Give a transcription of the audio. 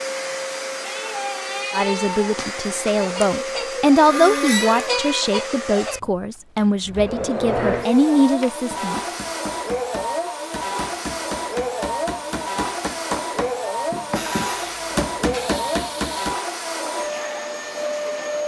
Otter's ability to sail a boat, and although he watched her shape the boat's course and was ready to give her any needed assistance,